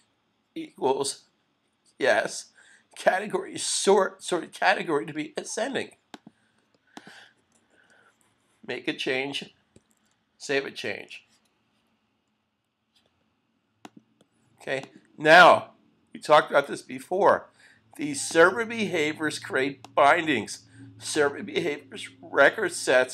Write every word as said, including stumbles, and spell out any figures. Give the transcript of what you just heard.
equals, yes, category sort, sort of category to be ascending. Make a change, save a change. Okay, now, we talked about this before. These server behaviors create bindings. Server behaviors, record sets,